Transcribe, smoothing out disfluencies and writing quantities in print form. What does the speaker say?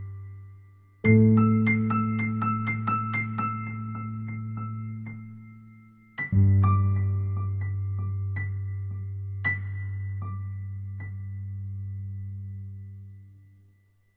(no speech)